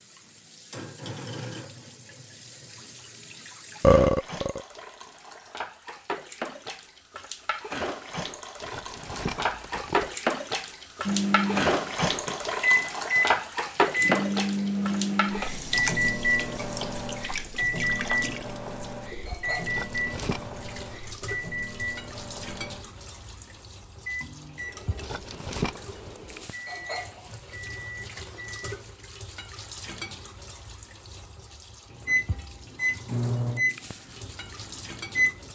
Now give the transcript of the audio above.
(no speech)